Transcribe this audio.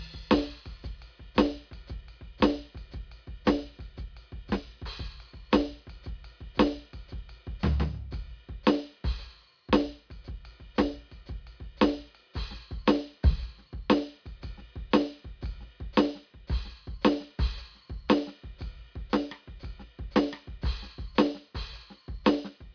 (no speech)